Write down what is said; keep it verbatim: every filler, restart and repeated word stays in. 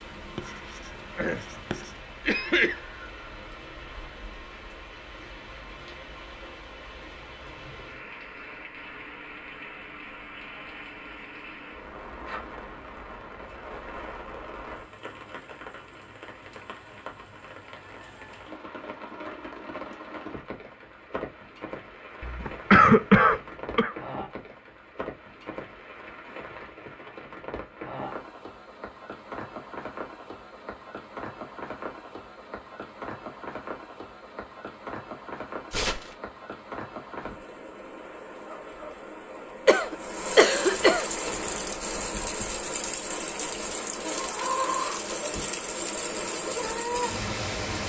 (no speech)